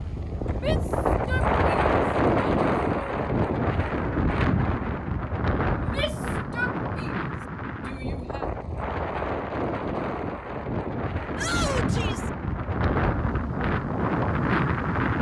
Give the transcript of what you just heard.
(no speech)